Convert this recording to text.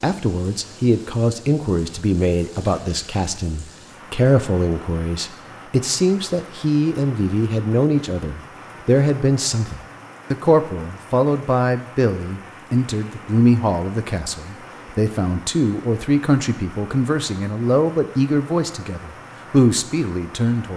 Afterwards, he had caused inquiries to be made about this Caston. Careful inquiries. It seems that he and Vivi had known each other. There had been something. The corporal, followed by Billy, entered the gloomy hall of the castle. They found 2 or 3 country people conversing in a low but eager voice together, who speedily turned toward